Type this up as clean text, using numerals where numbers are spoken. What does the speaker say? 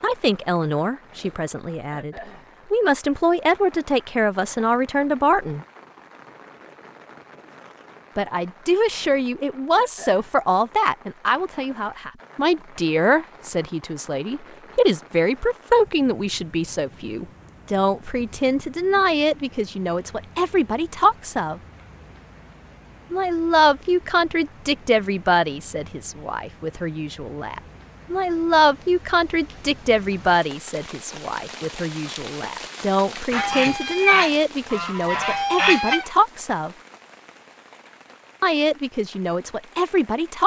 I think, Eleanor, she presently added, we must employ Edward to take care of us in our return to Barton. But I do assure you it was so for all that, and I will tell you how it happened. My dear, said he to his lady, it is very provoking that we should be so few. Don't pretend to deny it, because you know it's what everybody talks of. My love, you contradict everybody, said his wife with her usual laugh. My love, you contradict everybody, said his wife with her usual laugh. Don't pretend to deny it, because you know it's what everybody talks of. Because you know it's what everybody talks